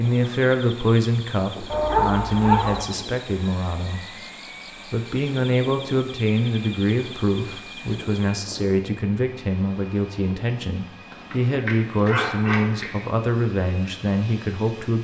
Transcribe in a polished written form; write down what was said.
In the affair of the poisoned cup, Montoni had suspected Morano, but being unable to obtain the degree of proof, which was necessary to convict him of a guilty intention, he had recourse to means of other revenge than he could hope to